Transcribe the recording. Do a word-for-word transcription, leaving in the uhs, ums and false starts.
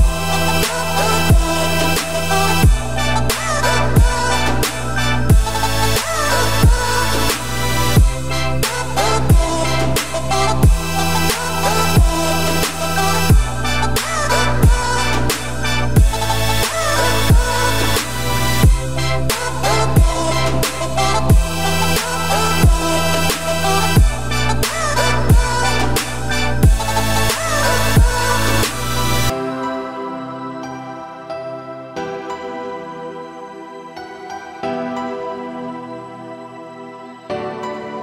(no speech)